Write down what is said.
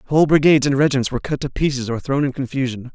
Whole brigades and regiments were cut to pieces or thrown in confusion.